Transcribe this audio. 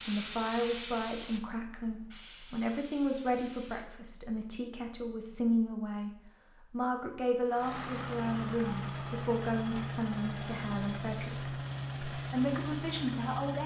when the fire was bright and crackling, when everything was ready for breakfast and the tea kettle was singing away, Margaret gave a last look around the room before going to summon Mr. Hale and Frederick, and make a provision for her old